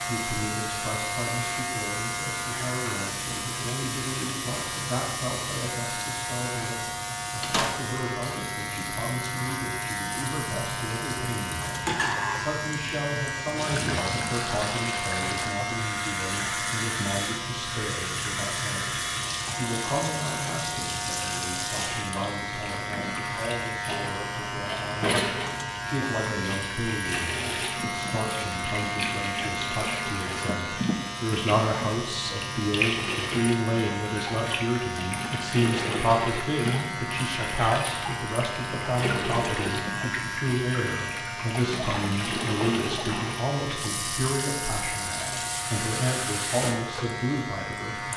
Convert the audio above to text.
We believe expressed by Mr. Jones as to how reaction is only given that felt by Augustus Diana. After her advice that she promised me that she would do her best to entertain me. But Michelle had some idea that her positive care was not an easy one, and was minded to spare her to that time. She will come when I ask her, suddenly, flashing light on her hand with all the power of her great eyes. She is like a young baby, sparkling tongues when she is touched to herself. There is not a house, a field, a green lane that is not dear to me. It seems the proper thing that she shall pass with the rest of the family property into the true air. And this time, Maria is speaking almost with fury of passion, and her aunt was almost subdued by the word.